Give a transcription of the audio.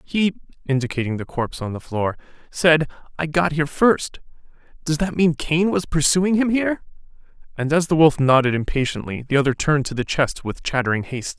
He, indicating the corpse on the floor, said, "I got here first. Does that mean Cain was pursuing him here?" And as the wolf nodded impatiently, the other turned to the chest with chattering haste.